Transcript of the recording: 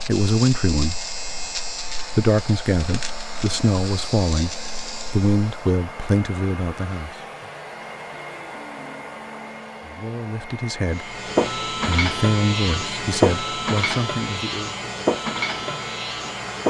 It was a wintry one. The darkness gathered, the snow was falling, the wind wailed plaintively about the house. Roy lifted his head, and in a failing voice he said, "Well, something of the earth."